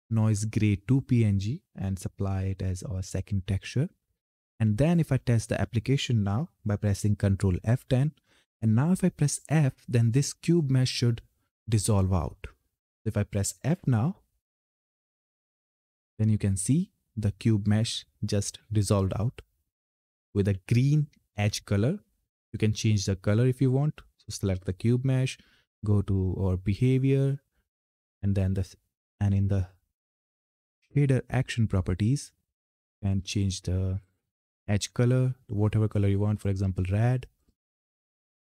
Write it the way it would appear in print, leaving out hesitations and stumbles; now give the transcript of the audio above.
noise grade to PNG and supply it as our second texture. And then if I test the application now by pressing Ctrl F10, and now if I press F, then this cube mesh should dissolve out. If I press F now, then you can see the cube mesh just dissolved out with a green edge color. You can change the color if you want. So select the cube mesh, go to our behavior, and then in the shader action properties, you can change the edge color to whatever color you want, for example, red.